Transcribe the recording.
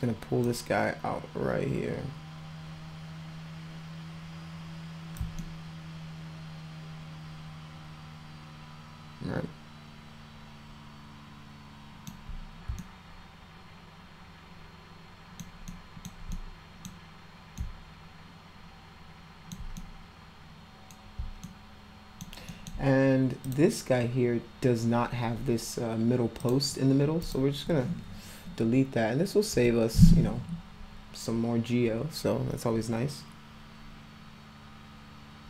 I'm gonna pull this guy out right here. Right. And this guy here does not have this middle post in the middle, so we're just gonna delete that, and this will save us, you know, some more geo, so that's always nice.